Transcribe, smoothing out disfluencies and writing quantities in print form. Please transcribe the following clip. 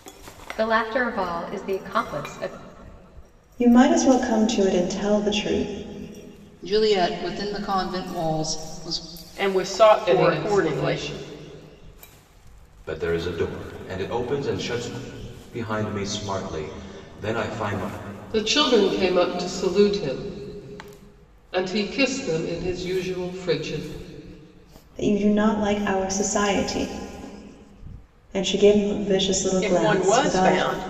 The laughter of all is the accomplice of... You might as well come to it and tell the truth. Juliet, within the convent walls, was sought for accordingly. But there is a door, and it opens and shuts behind me smartly. Then I find my... The children came up to salute him, and he kissed them in his usual frigid. That you do not like our society. And she gave him a vicious little glance. If one was found,